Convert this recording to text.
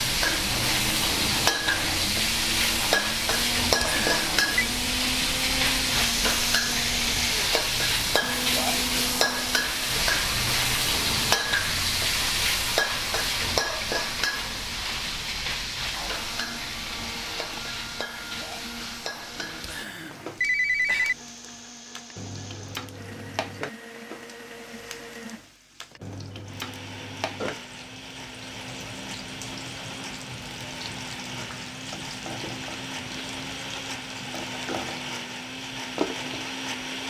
(no speech)